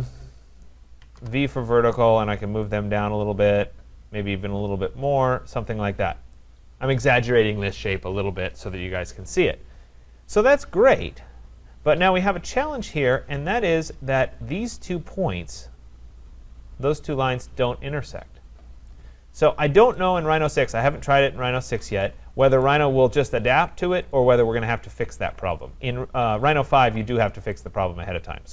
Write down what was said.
V for vertical, and I can move them down a little bit, maybe even a little bit more, something like that. I'm exaggerating this shape a little bit so that you guys can see it. So that's great. But now we have a challenge here, and that is that these 2 points, those 2 lines don't intersect. So I don't know in Rhino 6, I haven't tried it in Rhino 6 yet, whether Rhino will just adapt to it or whether we're going to have to fix that problem. In Rhino 5, you do have to fix the problem ahead of time.